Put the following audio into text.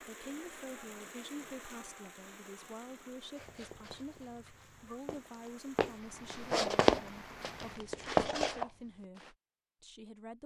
The king before the vision through past lover, with his wild worship, his passionate love, of all the vows and promises she had made to him, of his trust and faith in her. She had read the